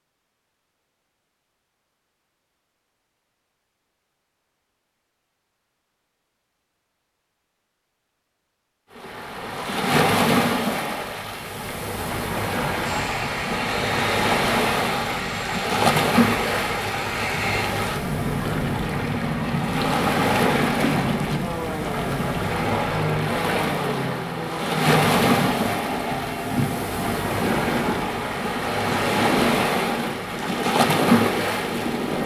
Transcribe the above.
(no speech)